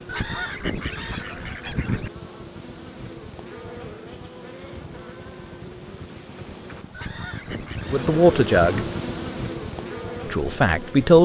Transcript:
With the water jug. Actual fact, we told